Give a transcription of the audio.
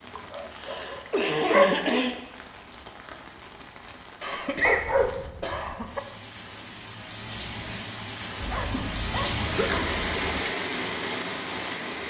(no speech)